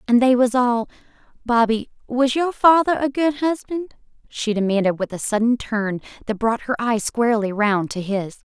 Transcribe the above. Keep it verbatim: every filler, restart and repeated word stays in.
And they was all, "Bobby, was your father a good husband?" she demanded with a sudden turn that brought her eyes squarely round to his.